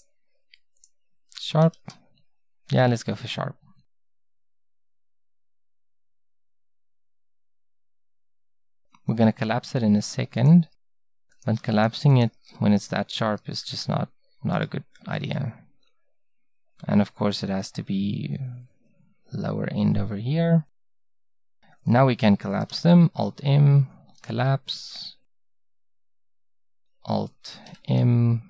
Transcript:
Sharp. Yeah, let's go for sharp. We're going to collapse it in a second, but collapsing it when it's that sharp is just not a good idea. And of course it has to be lower end over here. Now we can collapse them. Alt-M, collapse. Alt-M,